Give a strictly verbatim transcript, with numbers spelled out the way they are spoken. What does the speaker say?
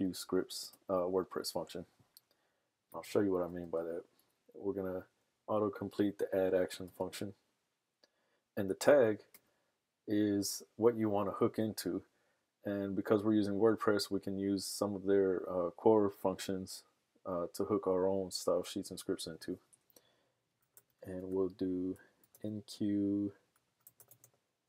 use scripts uh, WordPress function. I'll show you what I mean by that. We're going to autocomplete the add action function. And the tag is what you want to hook into. And because we're using WordPress, we can use some of their uh, core functions uh, to hook our own style sheets and scripts into. And we'll do enqueue